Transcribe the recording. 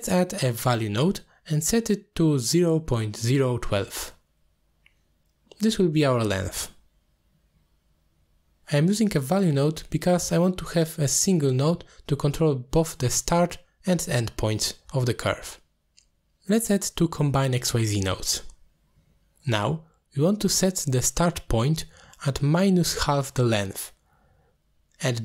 Let's add a value node and set it to 0.012. This will be our length. I am using a value node because I want to have a single node to control both the start and end points of the curve. Let's add two combine XYZ nodes. Now we want to set the start point at -half the length, and